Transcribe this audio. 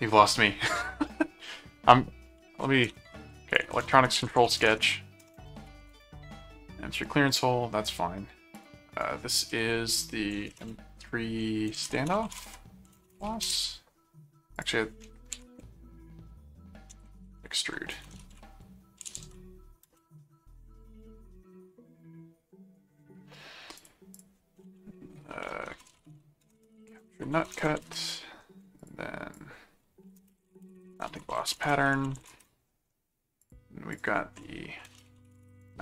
You've lost me. Okay, electronics control sketch. That's your clearance hole, that's fine. This is the M3 standoff boss. Actually, extrude. Capture nut cut, and then mounting boss pattern. And we've got the